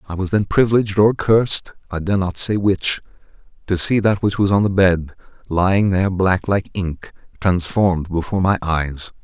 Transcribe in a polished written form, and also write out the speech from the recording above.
I was then privileged or cursed, I dare not say which, to see that which was on the bed, lying there black like ink, transformed before my eyes.